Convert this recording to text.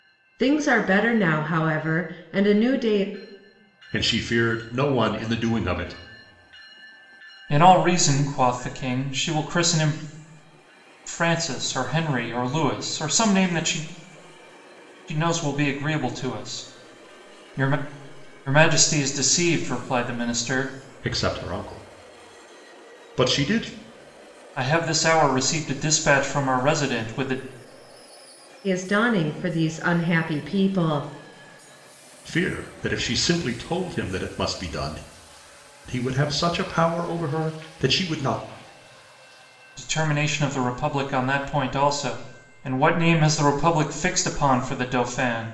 Things are better now, however, and a new day. And she feared no one in the doing of it. In all reason, quoth the king, she will christen him Francis, or Henry, or Louis, or some name that she knows will be agreeable to us. Your Majesty is deceived, replied the minister. Except her uncle. But she did. I have this hour received a dispatch from our resident with it is dawning for these unhappy people. Fear that if she simply told him that it must be done, he would have such a power over her that she would not. Determination of the Republic on that point also. And what name has the Republic fixed upon for the Dauphin?